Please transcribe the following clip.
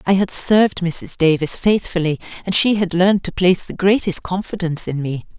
I had served Mrs. Davis faithfully, and she had learned to place the greatest confidence in me.